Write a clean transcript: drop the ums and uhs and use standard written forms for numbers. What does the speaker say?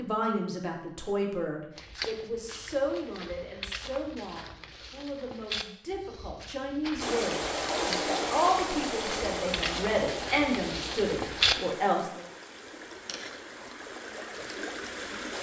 volumes about the toy bird. It was so learned and so long, full of the most difficult Chinese words, that all the people who said they had read it and understood it, or else they